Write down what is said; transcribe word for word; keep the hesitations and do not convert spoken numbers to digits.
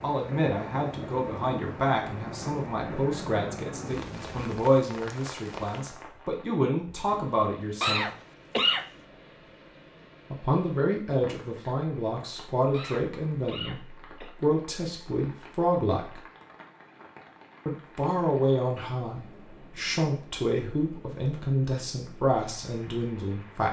I'll admit I had to go behind your back and have some of my postgrads get statements from the boys in your history class, but you wouldn't talk about it yourself. Upon the very edge of the flying blocks squatted Drake and Ventnor, grotesquely frog-like. But far away on high, shrunk to a hoop of incandescent brass and dwindling fat.